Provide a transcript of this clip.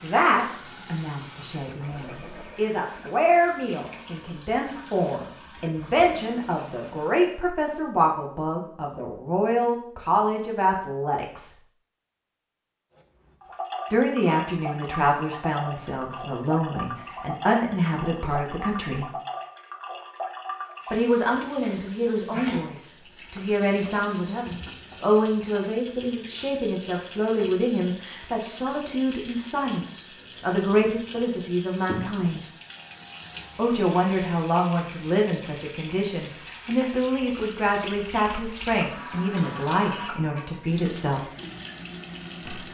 "That," announced the Shaggy Man, "is a square meal in condensed form, invention of the great Professor Wogglebug of the Royal College of Athletics." During the afternoon the travelers found themselves in a lonely and uninhabited part of the country. But he was unwilling to hear his own voice, to hear any sounds of heaven, owing to a vague belief shaping itself slowly within him that solitude and silence are the greatest felicities of mankind. Ojo wondered how long one could live in such a condition, and this belief would gradually sap his strength and even his life in order to feed itself.